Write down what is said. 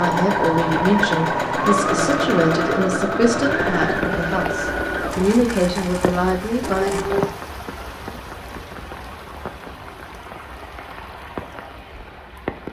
I have already mentioned, is situated in the sacristan part of the house. Communication with the library by